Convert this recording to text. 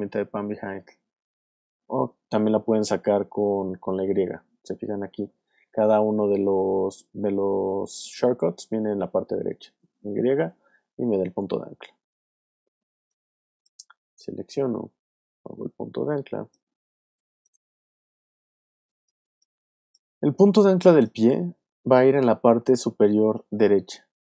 de pan behind. O también la pueden sacar con la Y. Se fijan aquí. Cada uno de los shortcuts viene en la parte derecha. Y y me da el punto de ancla. Selecciono, hago el punto de ancla. El punto de ancla del pie va a ir en la parte superior derecha.